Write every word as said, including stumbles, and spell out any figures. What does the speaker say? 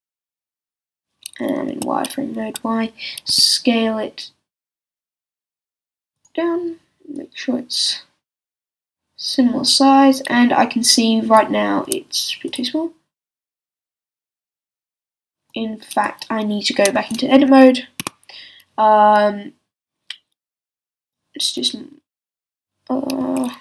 and in wireframe node Y, scale it down, make sure it's similar size, and I can see right now it's a bit too small. In fact, I need to go back into edit mode. Um, let's just uh,